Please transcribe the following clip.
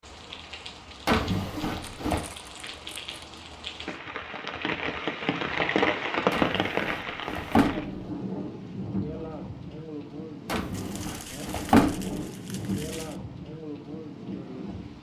(no speech)